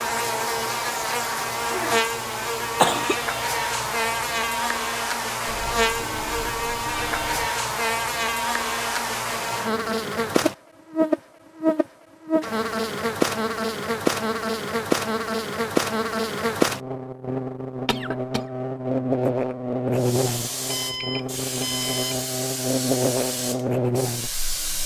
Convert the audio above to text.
(no speech)